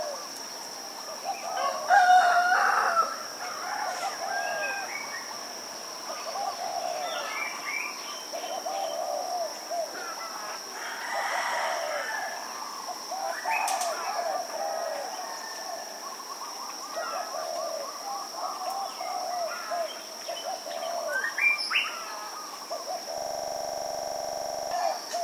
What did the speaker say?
(no speech)